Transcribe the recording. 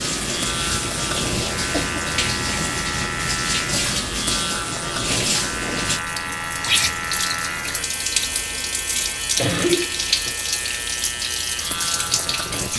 (no speech)